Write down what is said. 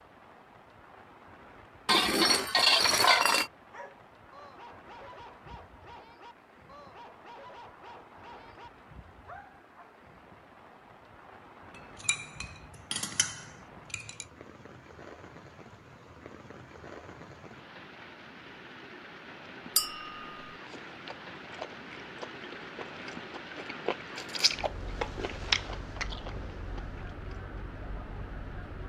(no speech)